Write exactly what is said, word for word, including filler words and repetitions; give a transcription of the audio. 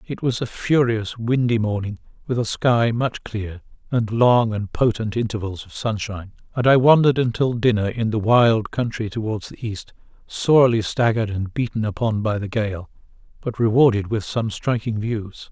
It was a furious, windy morning, with a sky much clear, and long and potent intervals of sunshine, and I wandered until dinner in the wild country towards the east, sorely staggered and beaten upon by the gale, but rewarded with some striking views.